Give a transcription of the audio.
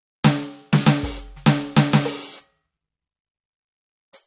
(no speech)